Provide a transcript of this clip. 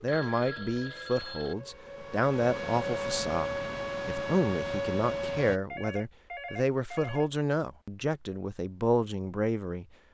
There might be footholds down that awful facade, if only he could not care whether they were footholds or no. Rejected with a bulging bravery,